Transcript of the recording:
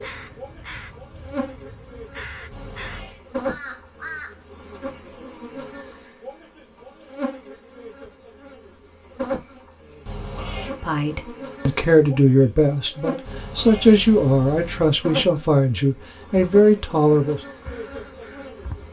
Pied. Care to do your best, but such as you are, I trust we shall find you a very tolerable